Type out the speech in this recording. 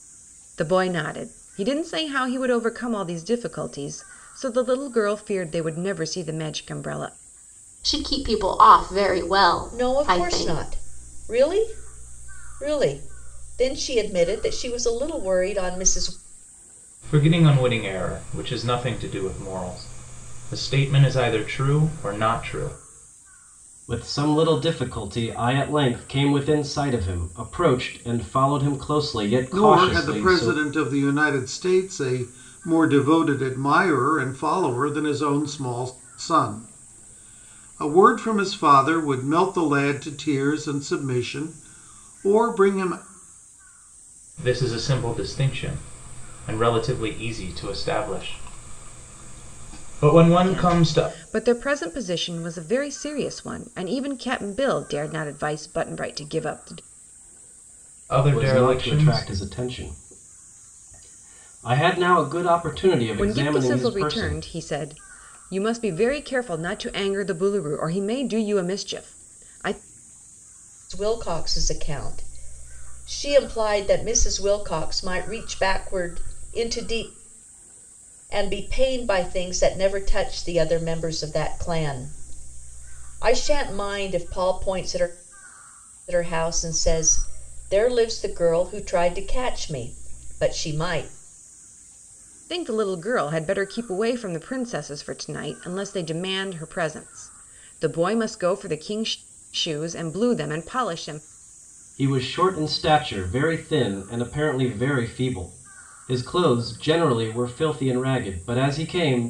The boy nodded. He didn't say how he would overcome all these difficulties, so the little girl feared they would never see the magic umbrella. She'd keep people off very well. No, of course not. Really? Really? Then she admitted that she was a little worried on Mrs. Forgetting unwitting error, which has nothing to do with morals. A statement is either true or not true. With some little difficulty, I at length came within sight of him, approached, and followed him closely, yet cautiously. Nor had the President of the United States a more devoted admirer and follower than his own small son. A word from his father would melt the lad to tears and submission, or bring him... This is a simple distinction, and relatively easy to establish. But when one comes to... But their present position was a very serious one, and even Captain Bill dared not advise Button-Bright to give up the... Other derelictions... to attract his attention. I had now a good opportunity of examining his person. When Ghip Ghisizzle returned, he said, "You must be very careful not to anger the Boolooroo, or he may do you a mischief." Wilcox's account. She implied that Mrs. Wilcox might reach backward into deep and be pained by things that never touched the other members of that clan. I shan't mind if Paul points at her house and says, "There lives the girl who tried to catch me," but she might. I think the little girl had better keep away from the princesses for tonight unless they demand her presence. The boy must go for the king's shoes and blue them and polish them. He was short in stature, very thin, and apparently very feeble. His clothes generally were filthy and ragged, but as he came,